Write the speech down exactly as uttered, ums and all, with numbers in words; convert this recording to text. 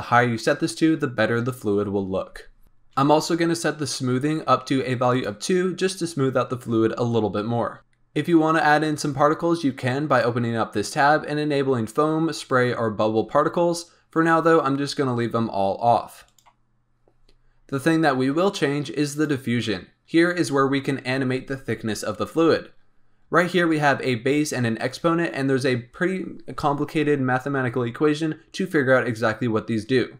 The higher you set this to, the better the fluid will look. I'm also going to set the smoothing up to a value of two just to smooth out the fluid a little bit more. If you want to add in some particles, you can by opening up this tab and enabling foam, spray, or bubble particles. For now though, I'm just going to leave them all off. The thing that we will change is the diffusion. Here is where we can animate the thickness of the fluid. Right here we have a base and an exponent, and there's a pretty complicated mathematical equation to figure out exactly what these do.